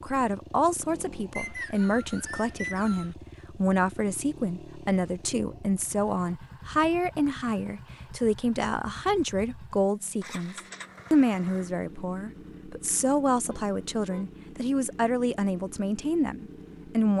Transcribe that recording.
A crowd of all sorts of people and merchants collected round him. One offered a sequin, another 2, and so on, higher and higher, till they came to 100 gold sequins. The man who was very poor, but so well supplied with children that he was utterly unable to maintain them, and